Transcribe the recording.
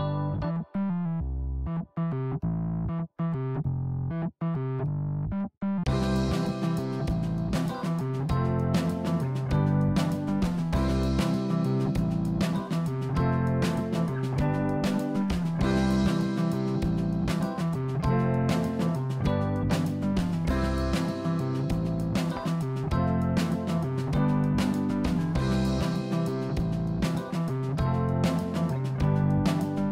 (no speech)